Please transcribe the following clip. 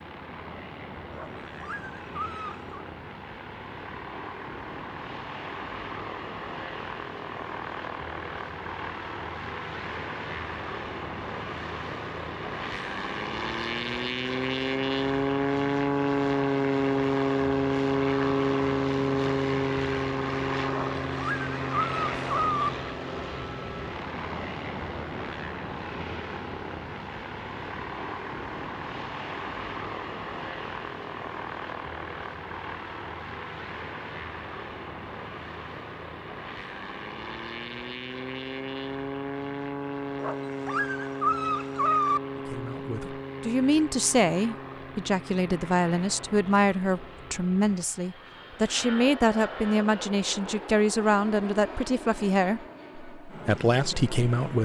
Do you mean to say, ejaculated the violinist, who admired her tremendously, that she made that up in the imagination she carries around under that pretty fluffy hair? At last he came out with